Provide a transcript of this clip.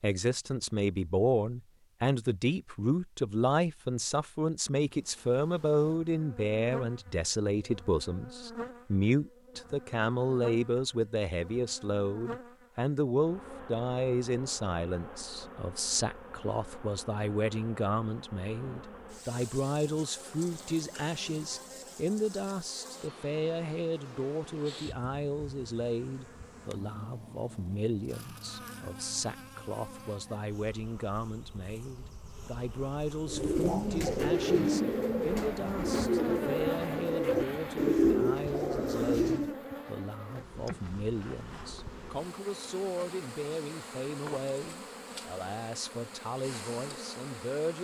existence may be born, and the deep root of life and sufferance make its firm abode in bare and desolated bosoms. Mute the camel labours with the heaviest load, and the wolf dies in silence. Of sackcloth was thy wedding garment made, thy bridal's fruit is ashes. In the dust the fair-haired daughter of the isles is laid, the love of millions. Of sackcloth was thy wedding garment made, thy bridal's fruit is ashes. In the dust the fair-haired daughter of the isles is laid, the love of millions. Conqueror's sword in bearing fame away, alas for Tully's voice and virgin